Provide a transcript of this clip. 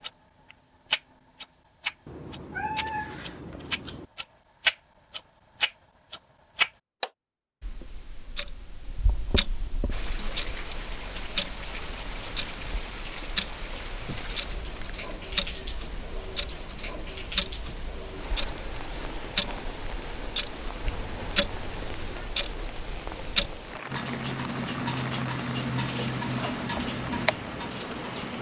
(no speech)